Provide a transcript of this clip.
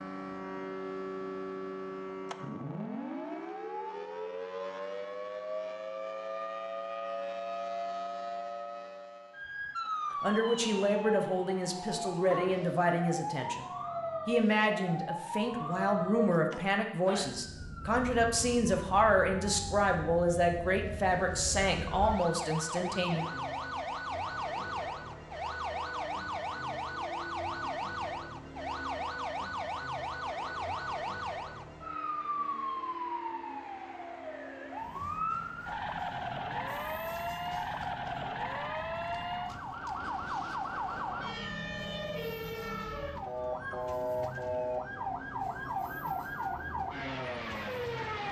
under which he labored of holding his pistol ready and dividing his attention. He imagined a faint, wild rumor of panicked voices, conjured up scenes of horror indescribable as that great fabric sank almost instantaneously.